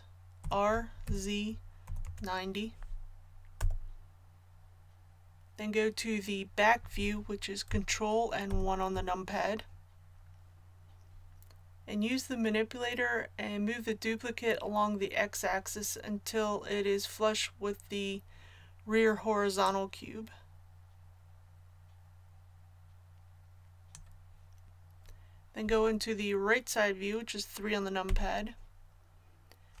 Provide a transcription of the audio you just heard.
RZ90. Then go to the back view, which is Control and 1 on the numpad. And use the manipulator and move the duplicate along the x-axis until it is flush with the rear horizontal cube. Then go into the right side view, which is 3 on the numpad.